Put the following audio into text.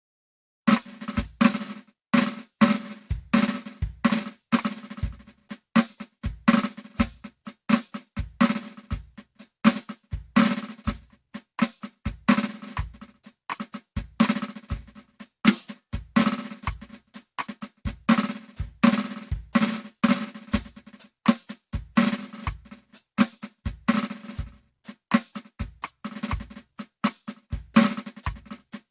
(no speech)